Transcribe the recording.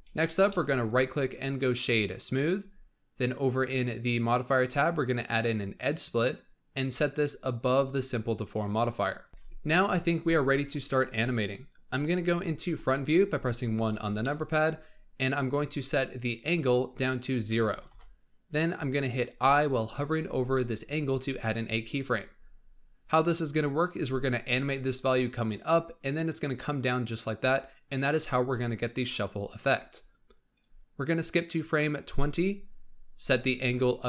Next up, we're going to right click and go shade smooth. Then over in the modifier tab, we're going to add in an edge split and set this above the simple deform modifier. Now I think we are ready to start animating. I'm going to go into front view by pressing 1 on the number pad, and I'm going to set the angle down to 0. Then I'm going to hit I while hovering over this angle to add in a keyframe. How this is going to work is we're going to animate this value coming up, and then it's going to come down just like that, and that is how we're going to get the shuffle effect. We're going to skip to frame 20, set the angle